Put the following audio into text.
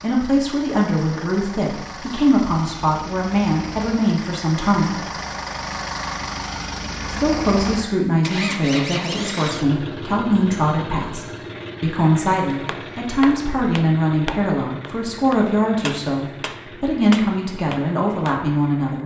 In a place where the underwood grew thick, he came upon a spot where a man had remained for some time. Still closely scrutinizing the trail of the headless horseman, Calhoun trotted past. They coincided, at times parting and running parallel for a score of yards or so, but again coming together and overlapping one another